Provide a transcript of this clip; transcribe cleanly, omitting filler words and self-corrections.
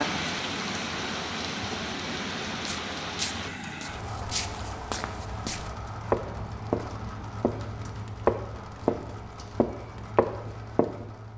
(no speech)